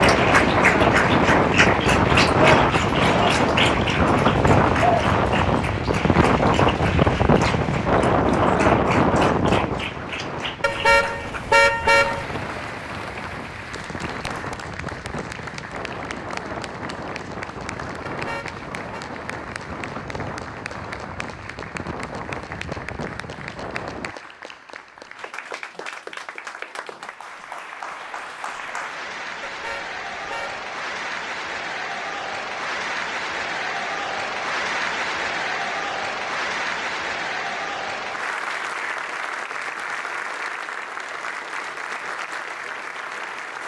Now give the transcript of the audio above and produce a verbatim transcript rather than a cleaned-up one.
(no speech)